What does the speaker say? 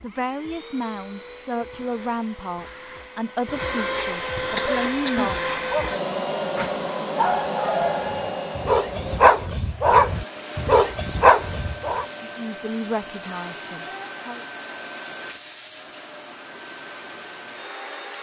The various mounds, circular ramparts, and other features are plainly marked. You easily recognize them.